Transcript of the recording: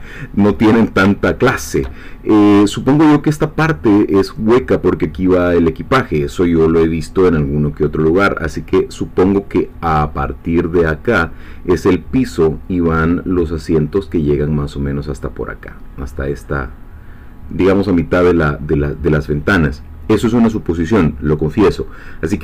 no tienen tanta clase. Supongo yo que esta parte es hueca porque aquí va el equipaje, eso yo lo he visto en alguno que otro lugar, así que supongo que a partir de acá es el piso y van los asientos que llegan más o menos hasta por acá, hasta esta, digamos, a mitad de las ventanas. Eso es una suposición, lo confieso, así que